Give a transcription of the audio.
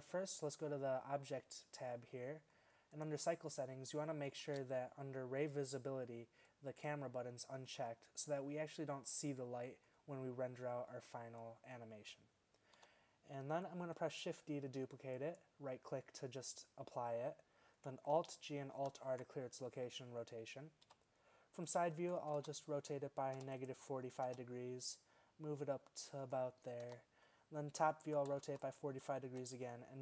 First, let's go to the Object tab here, and under Cycle Settings, you want to make sure that under Ray Visibility, the camera button's unchecked so that we actually don't see the light when we render out our final animation. And then I'm going to press Shift-D to duplicate it, right-click to just apply it, then Alt-G and Alt-R to clear its location and rotation. From side view, I'll just rotate it by -45 degrees, move it up to about there. Then top view, I'll rotate by 45 degrees again, and